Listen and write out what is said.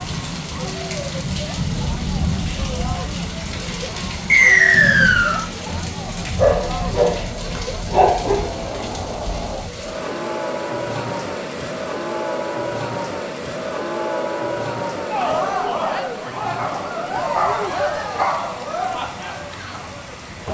(no speech)